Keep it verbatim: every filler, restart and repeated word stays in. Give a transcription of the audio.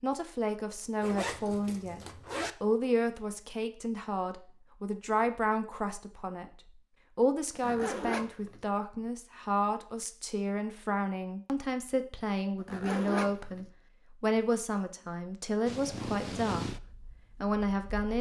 Not a flake of snow had fallen yet. All the earth was caked and hard, with a dry brown crust upon it. All the sky was banked with darkness, hard, austere, and frowning. I sometimes sit playing with the window open, when it was summertime, till it was quite dark, and when I have gone in,